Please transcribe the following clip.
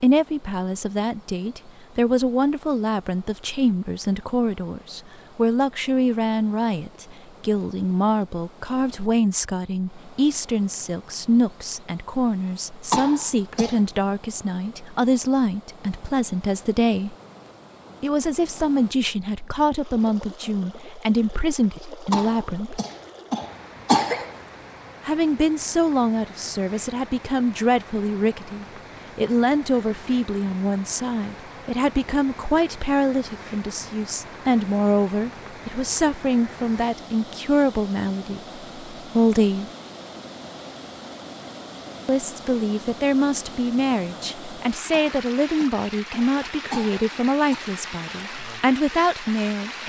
In every palace of that date there was a wonderful labyrinth of chambers and corridors, where luxury ran riot, gilding, marble, carved wainscoting, Eastern silks, nooks and corners, some secret and dark as night, others light and pleasant as the day. It was as if some magician had caught up the month of June and imprisoned it in a labyrinth. Having been so long out of service, it had become dreadfully rickety. It leant over feebly on one side. It had become quite paralytic from disuse, and moreover, it was suffering from that incurable malady, old age. Lists believe that there must be marriage, and say that a living body cannot be created from a lifeless body, and without male